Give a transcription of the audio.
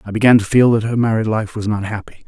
I began to feel that her married life was not happy.